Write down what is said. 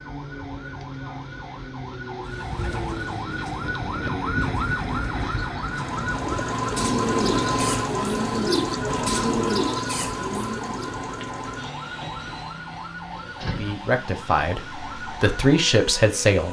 Rectified. The 3 ships had sailed.